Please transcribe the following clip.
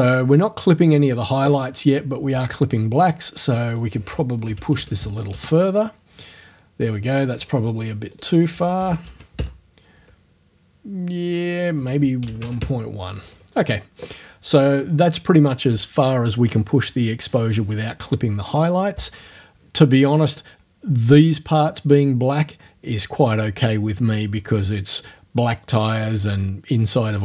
So we're not clipping any of the highlights yet, but we are clipping blacks, so we could probably push this a little further. There we go, that's probably a bit too far. Yeah, maybe 1.1. Okay, so that's pretty much as far as we can push the exposure without clipping the highlights. To be honest, these parts being black is quite okay with me because it's black tires and inside of